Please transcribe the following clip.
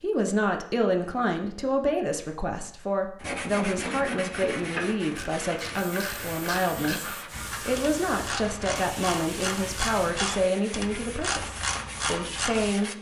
He was not ill-inclined to obey this request, for, though his heart was greatly relieved by such unlooked-for mildness, it was not just at that moment in his power to say anything to the purpose. Saying,